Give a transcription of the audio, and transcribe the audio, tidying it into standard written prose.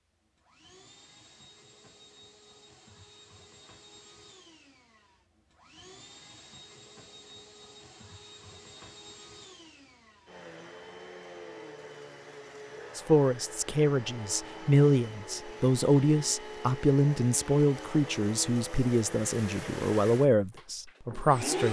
Forests, carriages, millions, those odious, opulent, and spoiled creatures whose pity is thus injured you are well aware of this, are prostrate